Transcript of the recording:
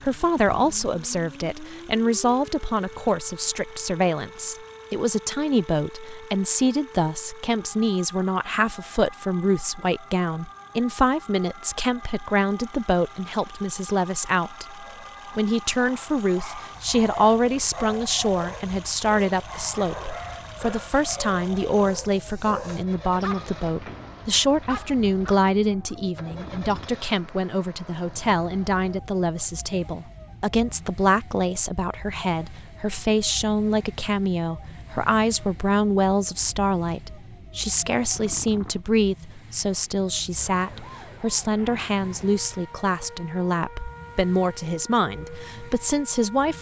Her father also observed it, and resolved upon a course of strict surveillance. It was a tiny boat, and seated thus, Kemp's knees were not half a foot from Ruth's white gown. In 5 minutes Kemp had grounded the boat and helped Mrs. Levice out. When he turned for Ruth, she had already sprung ashore and had started up the slope. For the first time the oars lay forgotten in the bottom of the boat. The short afternoon glided into evening, and Dr. Kemp went over to the hotel and dined at the Levices' table. Against the black lace about her head, her face shone like a cameo, her eyes were brown wells of starlight. She scarcely seemed to breathe, so still she sat, her slender hands loosely clasped in her lap. Been more to his mind, but since his wife